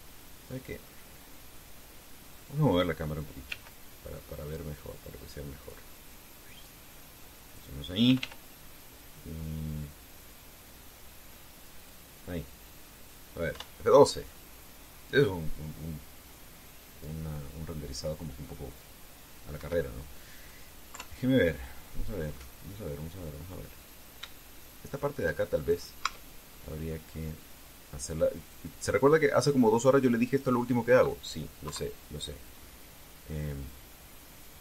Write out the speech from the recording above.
¿Sabes qué? Vamos a mover la cámara un poquito para ver mejor, para que sea mejor. Hacemos ahí. Ahí. A ver, F12. Es un renderizado como que un poco a la carrera, ¿no? Déjeme ver. Vamos a ver. Esta parte de acá tal vez habría que hacerla. ¿Se recuerda que hace como 2 horas yo le dije esto es lo último que hago? Sí, lo sé.